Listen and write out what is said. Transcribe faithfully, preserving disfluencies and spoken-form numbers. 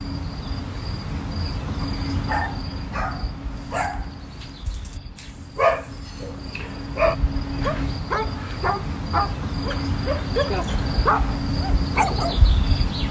Go.